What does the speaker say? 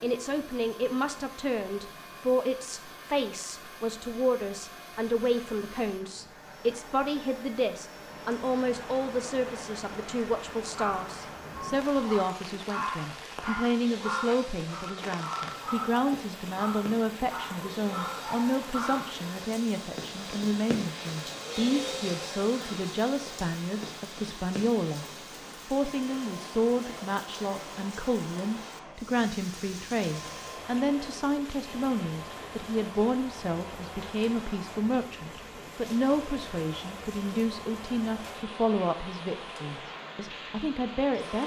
In its opening, it must have turned, for its face was toward us and away from the cones. Its body hid the disc and almost all the surfaces of the two watchful stars. Several of the officers went to him, complaining of the slow payment of his ransom. He grounds his demand on no affection of his own, on no presumption that any affection can remain with him. These he had sold to the jealous Spaniards of Hispaniola, forcing them with sword, matchlock, and culverin to grant him free trade, and then to sign testimonials that he had borne himself as became a peaceful merchant. But no persuasion could induce Outina to follow up his victory. I think I'd bear it better